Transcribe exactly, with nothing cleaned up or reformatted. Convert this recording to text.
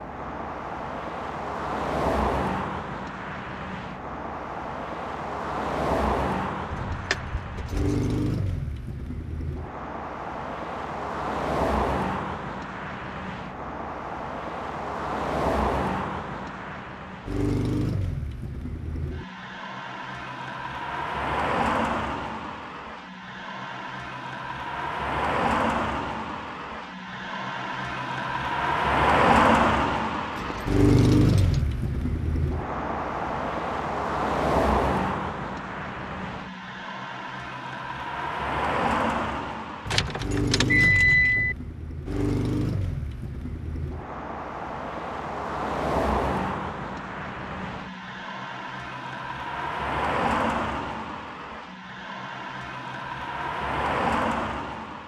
(no speech)